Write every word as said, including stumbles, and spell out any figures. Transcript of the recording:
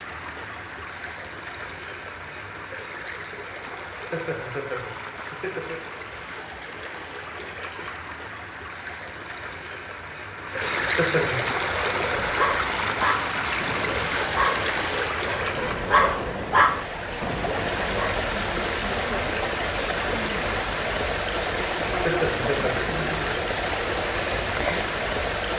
(no speech)